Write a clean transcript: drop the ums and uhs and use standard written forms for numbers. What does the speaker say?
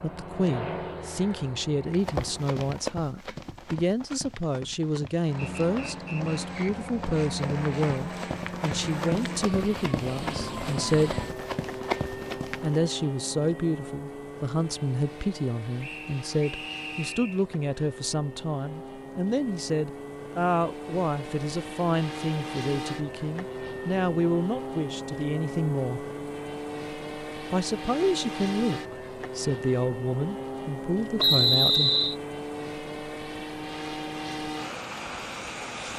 But the Queen, thinking she had eaten Snow White's heart, began to suppose she was again the first and most beautiful person in the world, and she went to her looking-glass and said, and as she was so beautiful, the huntsman had pity on her and said, he stood looking at her for some time, and then he said, "Ah, wife, it is a fine thing for thee to be king. Now we will not wish to be anything more." "I suppose you can look," said the old woman, and pulled the comb out and